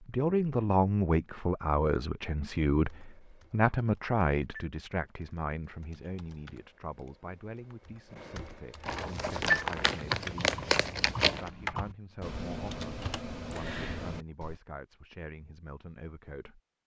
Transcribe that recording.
During the long wakeful hours which ensued, Latimer tried to distract his mind from his own immediate troubles by dwelling with decent sympathy on the bridesmaids' bereavement, but he found himself more often wondering how many Boy Scouts were sharing his Melton overcoat.